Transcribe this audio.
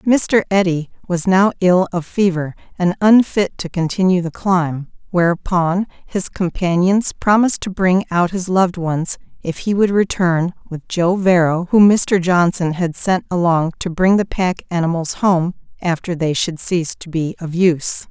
Mr. Eddy was now ill of fever and unfit to continue the climb, whereupon his companions promised to bring out his loved ones if he would return with Joe Varro, whom Mr. Johnson had sent along to bring the pack animals home after they should cease to be of use.